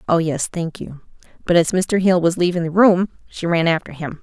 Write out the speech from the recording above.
Oh, yes, thank you. But as Mr. Hill was leaving the room, she ran after him.